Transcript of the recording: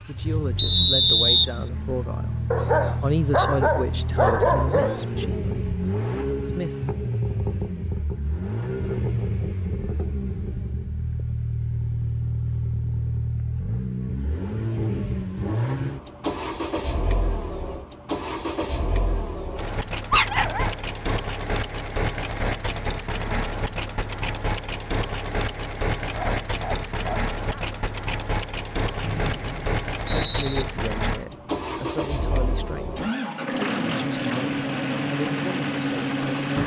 The geologist led the way down a broad aisle, on either side of which towered immense machinery. Smith. Familiar to the engineer, and something entirely strange.